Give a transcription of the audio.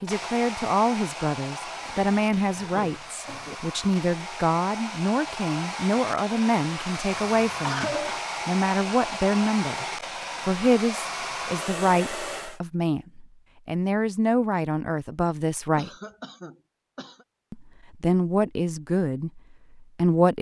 He declared to all his brothers that a man has rights, which neither God, nor king, nor other men can take away from him, no matter what their number. For his is the right of man, and there is no right on earth above this right. Then what is good, and what